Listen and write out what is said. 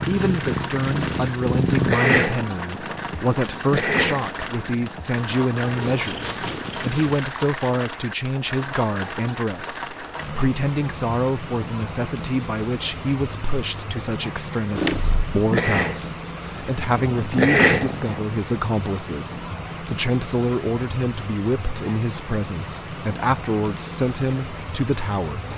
Even the stern, unrelenting mind of Henry was at first shocked with these sanguinary measures, and he went so far as to change his garb and dress, pretending sorrow for the necessity by which he was pushed to such extremities. Moore's house, and having refused to discover his accomplices, the Chancellor ordered him to be whipped in his presence, and afterwards sent him to the Tower.